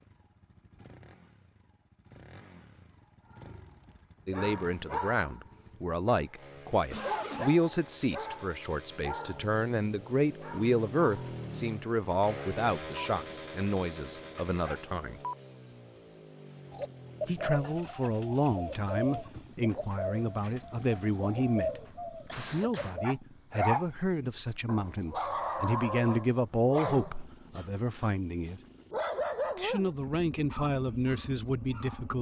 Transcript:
They labor into the ground were alike quiet. Wheels had ceased for a short space to turn, and the great wheel of Earth seemed to revolve without the shocks and noises of another time. He traveled for a long time, inquiring about it of everyone he met. But nobody had ever heard of such a mountain, and he began to give up all hope of ever finding it. The selection of the rank and file of nurses would be difficult.